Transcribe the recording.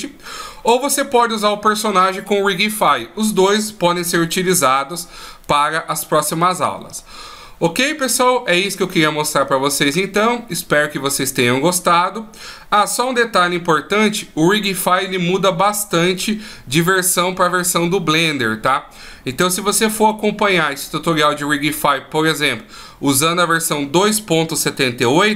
ou você pode usar o personagem com o Rigify. Os dois podem ser utilizados para as próximas aulas. Ok, pessoal? É isso que eu queria mostrar para vocês então. Espero que vocês tenham gostado. Só um detalhe importante. O Rigify ele muda bastante de versão para versão do Blender, tá? Então, se você for acompanhar esse tutorial de Rigify, por exemplo, usando a versão 2.78,